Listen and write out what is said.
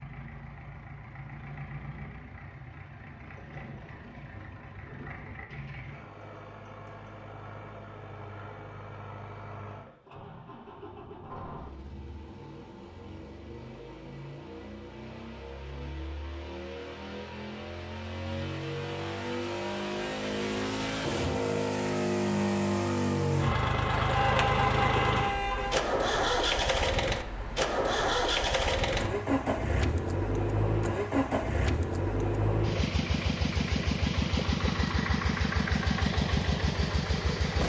(no speech)